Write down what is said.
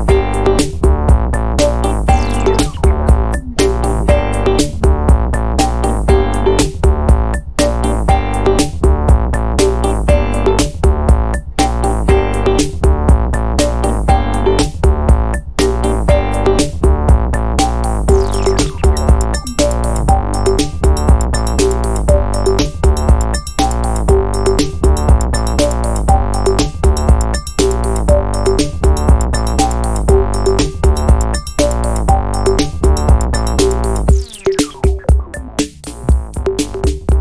(no speech)